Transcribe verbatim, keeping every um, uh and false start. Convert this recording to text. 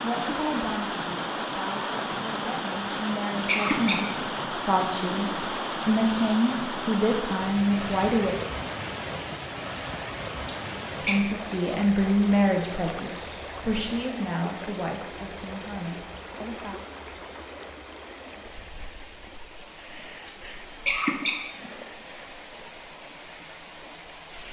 Multiple dances, dances were written in their cartoons, cartoons, and the king, who this time was wide awake, come to see and bring marriage presents, for she is now the wife of King Charming. What was that?